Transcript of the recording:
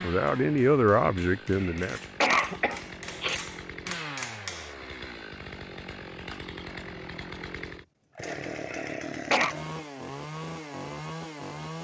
without any other object than the net.